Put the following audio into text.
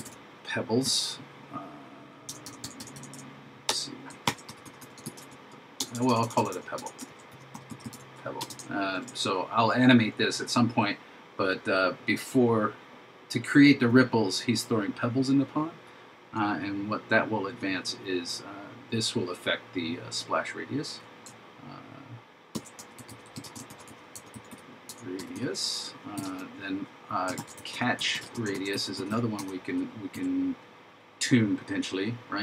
pebbles. Let's see. Well, I'll call it a pebble. So I'll animate this at some point, but before, to create the ripples, he's throwing pebbles in the pond, and what that will advance is this will affect the splash radius. Then catch radius is another one we can tune potentially, right?